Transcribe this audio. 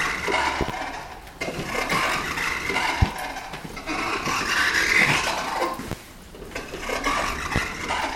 (no speech)